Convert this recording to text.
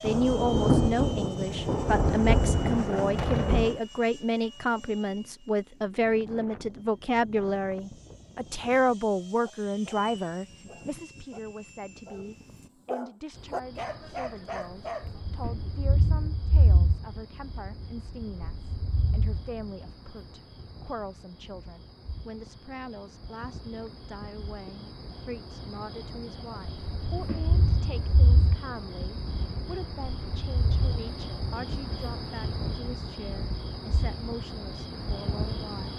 They knew almost no English, but a Mexican boy can pay a great many compliments with a very limited vocabulary. A terrible worker and driver, Mrs. Peter was said to be, and discharged servant girls told fearsome tales of her temper and stinginess, and her family of pert, quarrelsome children. When the soprano's last note died away, Fritz nodded to his wife. For Anne to take things calmly would have been to change her nature. Archie dropped back into his chair and sat motionless for a long while.